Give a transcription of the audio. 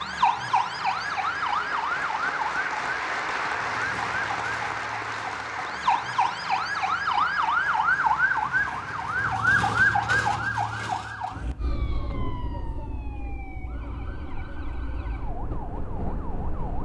(no speech)